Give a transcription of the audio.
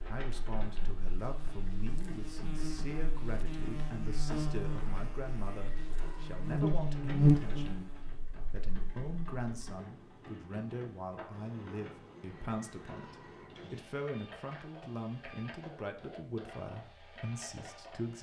I respond to her love for me with sincere gratitude, and the sister of my grandmother shall never want any attention that an own grandson could render while I live. We pounced upon it. It fell in a crumpled lump into the bright little wood fire and ceased to exist.